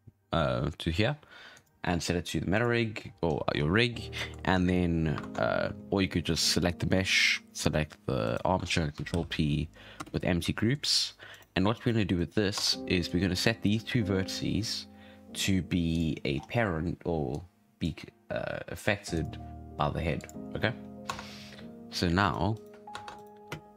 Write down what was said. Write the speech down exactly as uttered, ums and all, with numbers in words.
uh, to here and set it to the meta rig or your rig, and then uh, or you could just select the mesh, select the armature, control P with empty groups. And what we're going to do with this is we're going to set these two vertices to be a parent or be uh, affected by the head. Okay, so now